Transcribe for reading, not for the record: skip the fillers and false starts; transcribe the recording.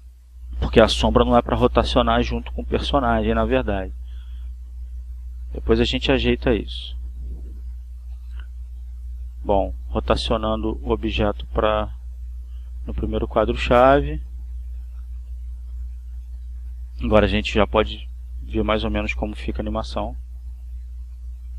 Porque a sombra não é para rotacionar junto com o personagem, na verdade. Depois a gente ajeita isso. Bom, rotacionando o objeto no primeiro quadro-chave. Agora a gente já pode ver mais ou menos como fica a animação.